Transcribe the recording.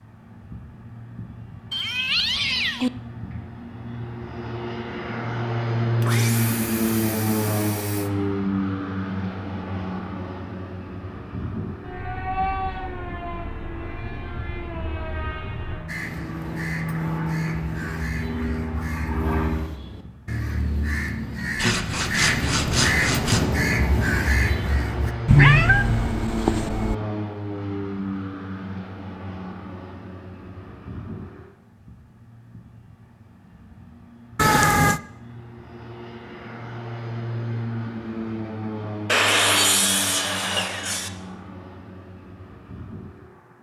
(no speech)